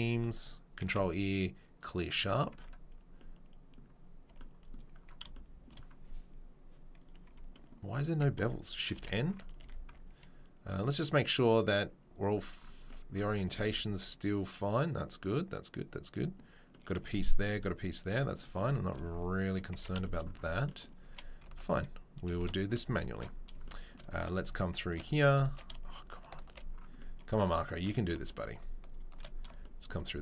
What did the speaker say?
themes, Control E, clear sharp. Why is there no bevels? Shift N. Let's just make sure that we're all the orientation's still fine. That's good. That's good. That's good. Got a piece there. Got a piece there. That's fine. I'm not really concerned about that. Fine. We will do this manually. Let's come through here. Oh, come on. Come on, Marco. You can do this, buddy. Let's come through